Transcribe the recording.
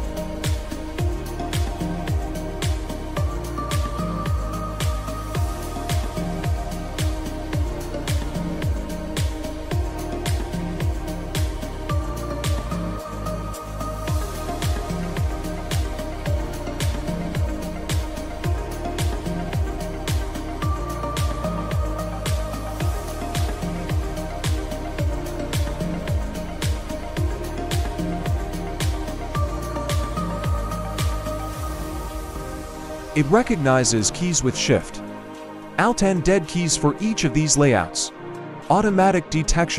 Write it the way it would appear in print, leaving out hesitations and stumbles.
It recognizes keys with Shift, Alt and Dead keys for each of these layouts. Automatic detection